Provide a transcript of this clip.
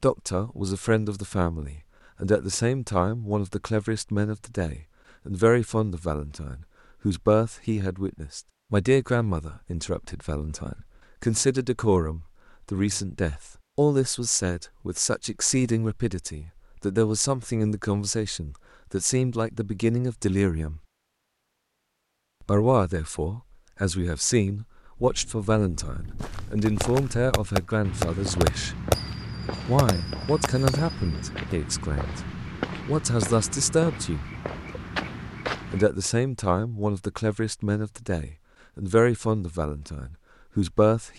Doctor was a friend of the family, and at the same time one of the cleverest men of the day, and very fond of Valentine, whose birth he had witnessed. "My dear grandmother," interrupted Valentine, "consider decorum, the recent death." All this was said with such exceeding rapidity that there was something in the conversation that seemed like the beginning of delirium. Barrois, therefore, as we have seen, watched for Valentine, and informed her of her grandfather's wish. "Why, what can have happened?" he exclaimed. "What has thus disturbed you?" And at the same time one of the cleverest men of the day, and very fond of Valentine, whose birth